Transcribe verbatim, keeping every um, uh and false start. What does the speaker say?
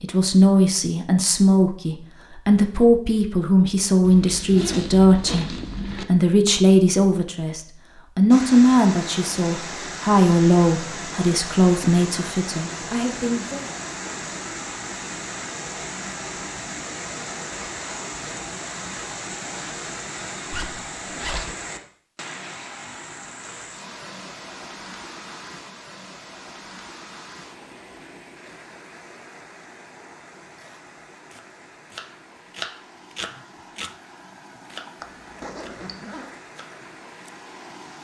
It was noisy and smoky, and the poor people whom he saw in the streets were dirty, and the rich ladies overdressed, and not a man that she saw, high or low, had his clothes made to fit him. I have been there.